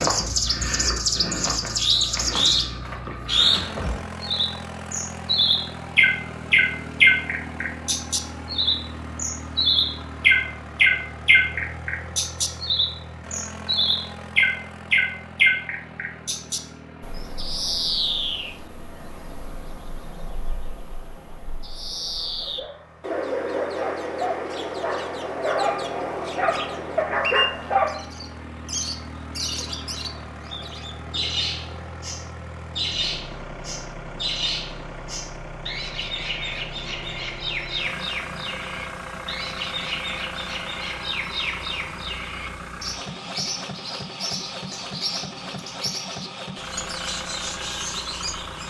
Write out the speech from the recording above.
(no speech)